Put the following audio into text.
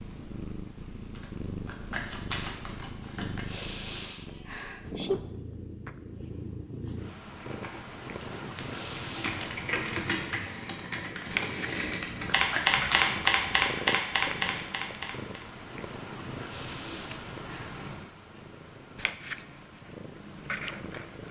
Sheep.